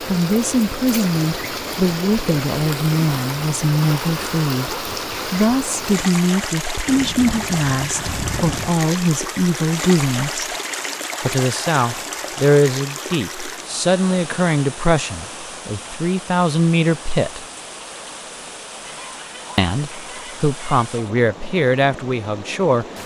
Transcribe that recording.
From this imprisonment the wicked old man was never freed. Thus did he meet with punishment at last for all his evil doings. But to the south there is a deep, suddenly occurring depression, a 3,000-meter pit. And, who promptly reappeared after we hugged shore,